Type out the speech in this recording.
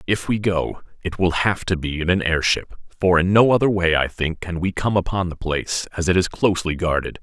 If we go, it will have to be in an airship, for in no other way, I think, can we come upon the place, as it is closely guarded.